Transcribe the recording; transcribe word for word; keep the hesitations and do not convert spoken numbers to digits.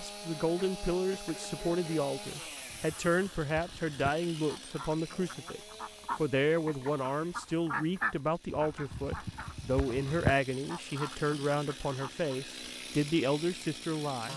the golden pillars which supported the altar, had turned perhaps her dying looks upon the crucifix, for there with one arm still wreathed about the altar foot, though in her agony she had turned round upon her face, did the elder sister lie.